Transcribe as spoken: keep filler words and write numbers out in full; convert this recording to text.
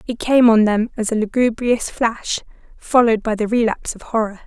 It came on them as a lugubrious flash, followed by the relapse of horror.